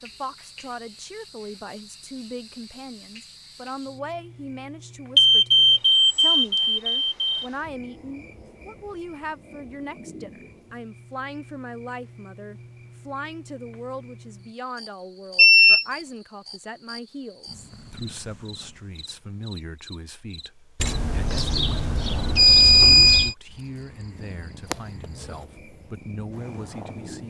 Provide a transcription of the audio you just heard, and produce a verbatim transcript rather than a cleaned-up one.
The fox trotted cheerfully by his two big companions, but on the way he managed to whisper to the wolf, "Tell me, Peter, when I am eaten, what will you have for your next dinner?" "I am flying for my life, Mother, flying to the world which is beyond all worlds, for Eisenkopf is at my heels." Through several streets familiar to his feet, and as he went along, Scaly looked here and there to find himself, but nowhere was he to be seen.